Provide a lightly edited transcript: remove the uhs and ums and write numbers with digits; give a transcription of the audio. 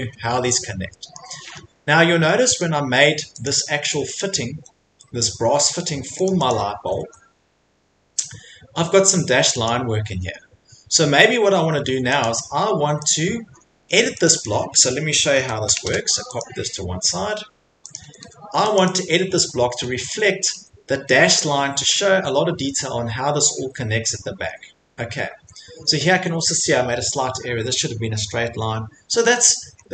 how these connect. Now you'll notice when I made this actual fitting, this brass fitting for my light bulb, I've got some dashed line work in here. So maybe what I want to do now is I want to edit this block. So let me show you how this works. So copy this to one side. I want to edit this block to reflect the dashed line to show a lot of detail on how this all connects at the back. Okay, so here I can also see I made a slight error. This should have been a straight line. So that's